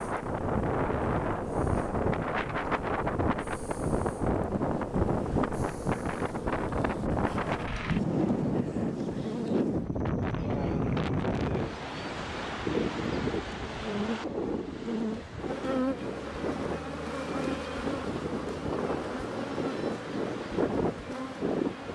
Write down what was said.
(no speech)